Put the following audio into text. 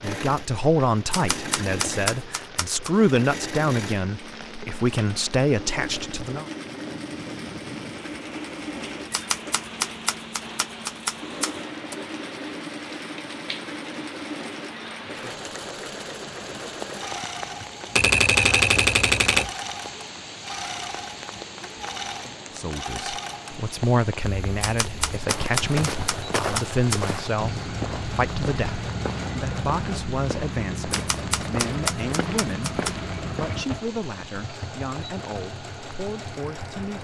We've got to hold on tight, Ned said, and screw the nuts down again if we can stay attached to the knot. Soldiers. What's more, the Canadian added, if they catch me, I'll defend myself, fight to the death. That Bacchus was advancing, men and women, but chiefly the latter, young and old, poured forth to meet